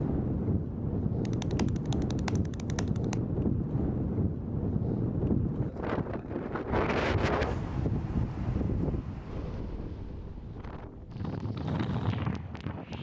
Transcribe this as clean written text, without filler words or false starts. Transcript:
(no speech)